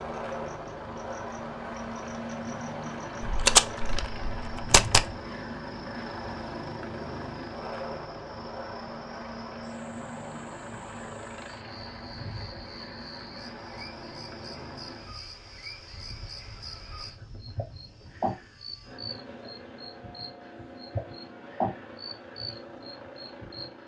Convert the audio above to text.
(no speech)